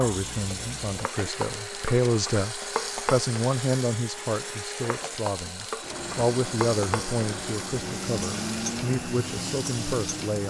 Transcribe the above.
returned Monte Cristo, pale as death, pressing one hand on his heart to still its throbbing, while with the other he pointed to a crystal cover, beneath which a silken purse lay